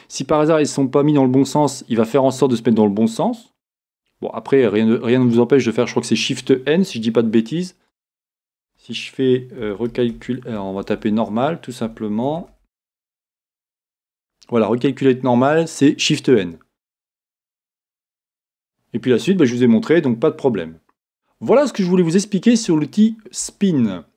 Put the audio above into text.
Si par hasard ils ne sont pas mis dans le bon sens, il va faire en sorte de se mettre dans le bon sens. Bon, après, rien ne vous empêche de faire, je crois que c'est Shift N, si je dis pas de bêtises. Si je fais recalcul, alors on va taper normal, tout simplement. Voilà, recalculer normal, c'est Shift N. Et puis la suite, je vous ai montré, donc pas de problème. Voilà ce que je voulais vous expliquer sur l'outil Spin.